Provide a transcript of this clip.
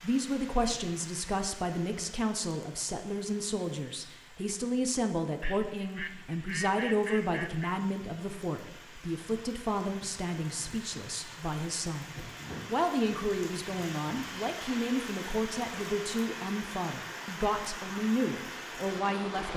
These were the questions discussed by the mixed council of settlers and soldiers, hastily assembled at Port Ing and presided over by the commandant of the fort, the afflicted father standing speechless by his son. While the inquiry was going on, light came in from the quartet hitherto unthought of. Gott only knew, or why he left